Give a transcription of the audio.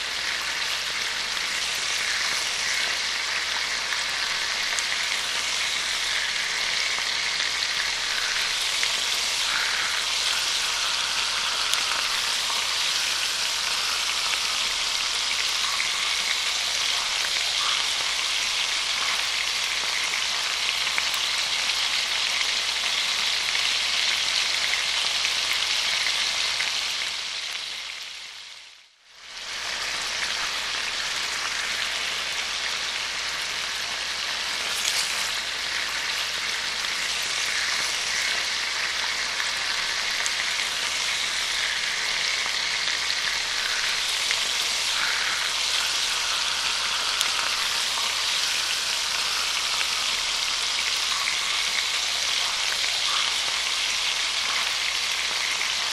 (no speech)